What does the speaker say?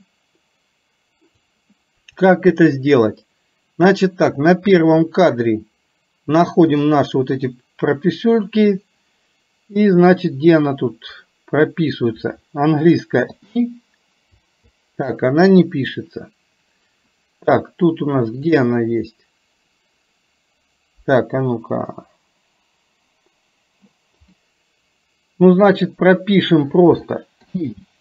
Как это сделать? Значит так, на первом кадре находим наши вот эти прописульки. И значит, где она тут прописывается? Английская И. Так, она не пишется. Так, тут у нас где она есть? Так, а ну-ка. Ну, значит, пропишем просто И.